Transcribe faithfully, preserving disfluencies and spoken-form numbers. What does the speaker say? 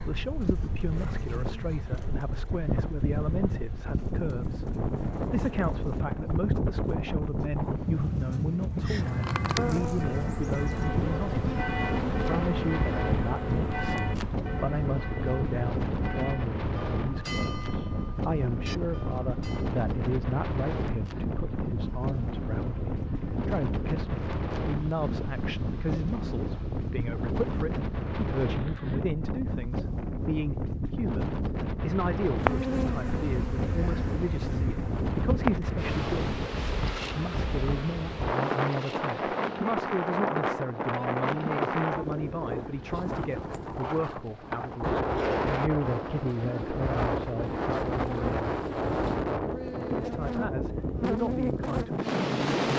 The shoulders of the pure muscular are straighter and have a squareness where the alimentives had curves. This accounts for the fact that most of the square-shouldered men you have known were not tall men, but medium or below medium height. Promise you that I am not jealous, but I must go down to the drawing room to put on his clothes. I am sure, father, that it is not right for him to put his arms round me, trying to kiss me. He loves action because his muscles, being over-equipped for it, keep urging him from within to do things. Being human is an ideal for which this type veers with almost religious zeal. Because he is especially built for it, muscular is more active than any other type. Muscular does not necessarily demand money nor the things that money buys, but he tries to get the work-all out of life. I knew that Kitty had told him so, but I didn't know what. If this type has, he will not be inclined to accept